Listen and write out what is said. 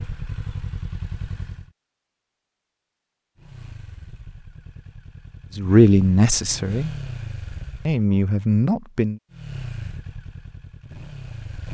is really necessary. You have not been